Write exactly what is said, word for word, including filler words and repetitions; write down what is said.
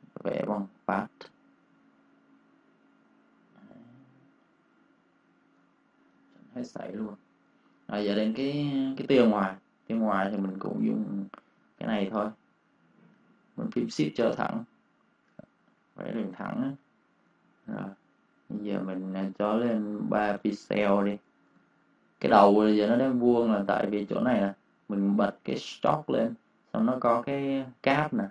vẽ bằng path. Hết sảy luôn. Rồi giờ đến cái cái tia ngoài, tia ngoài thì mình cũng dùng cái này thôi. Mình phím shift cho thẳng, vẽ đường thẳng. Rồi bây giờ mình cho lên ba pixel đi. Cái đầu bây giờ nó đang vuông là tại vì chỗ này nè mình bật cái stroke lên, xong nó có cái cap nè,